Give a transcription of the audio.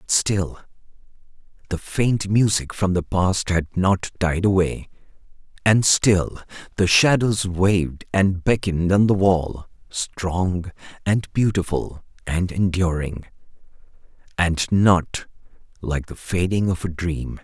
Still, the faint music from the past had not died away, and still the shadows waved and beckoned on the wall, strong and beautiful and enduring, and not like the fading of a dream.